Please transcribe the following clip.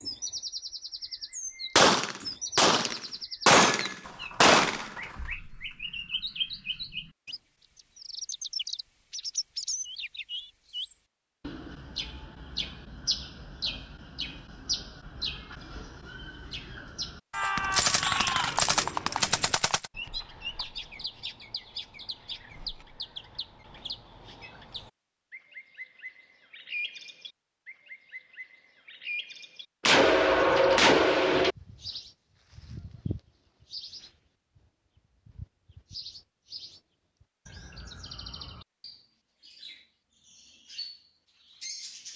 (no speech)